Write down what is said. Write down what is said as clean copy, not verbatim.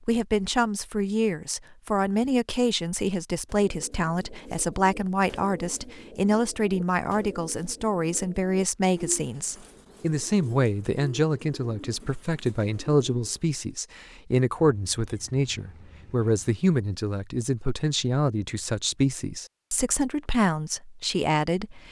We have been chums for years, for on many occasions he has displayed his talent as a black and white artist in illustrating my articles and stories in various magazines. In the same way, the angelic intellect is perfected by intelligible species in accordance with its nature, whereas the human intellect is in potentiality to such species. 600 pounds, she added,